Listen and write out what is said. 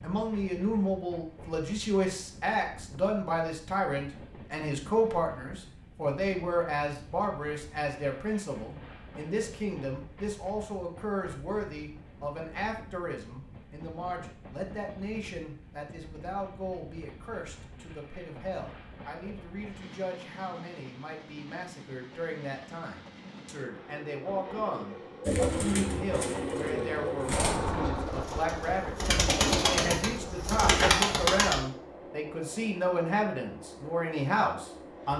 Among the innumerable flagitious acts done by this tyrant and his co-partners, for they were as barbarous as their principal, in this kingdom, this also occurs worthy of an asterism in the margin. Let that nation that is without goal be accursed to the pit of hell. I leave the reader to judge how many might be massacred during that time. And they walked on up the hill where there were multitudes of black rabbits. When they had reached the top and looked around, they could see no inhabitants, nor any house.